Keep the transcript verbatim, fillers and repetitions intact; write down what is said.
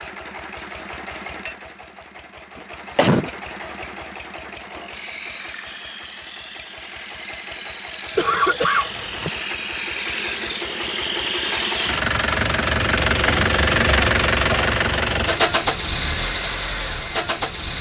(no speech)